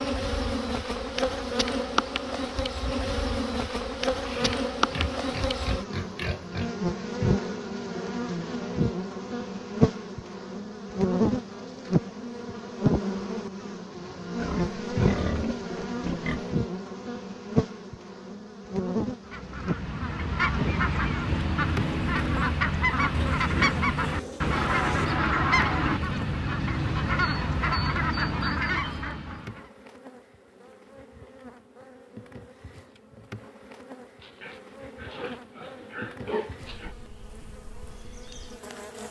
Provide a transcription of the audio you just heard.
(no speech)